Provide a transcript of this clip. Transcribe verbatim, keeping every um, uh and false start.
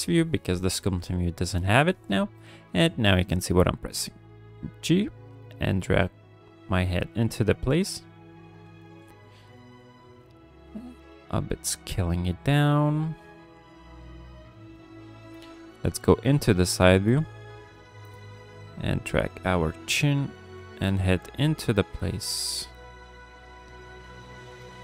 view because the Skeleton view doesn't have it now. And now you can see what I'm pressing. G and drag my head into the place. A bit scaling it down. Let's go into the side view and drag our chin and head into the place.